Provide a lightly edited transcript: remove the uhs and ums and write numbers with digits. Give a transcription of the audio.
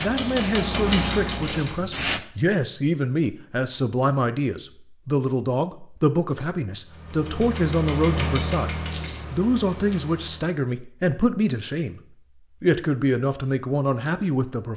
That man has certain tricks which impress me. Yes, even me, has sublime ideas. The little dog, the book of happiness, the torches on the road to Versailles. Those are things which stagger me and put me to shame. It could be enough to make one unhappy with the